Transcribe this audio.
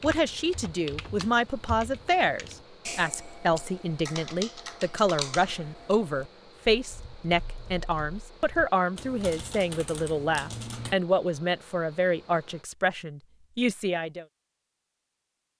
What has she to do with my papa's affairs?" asked Elsie indignantly, the color rushing over face, neck, and arms. Put her arm through his, saying with a little laugh, and what was meant for a very arch expression, "You see I don't."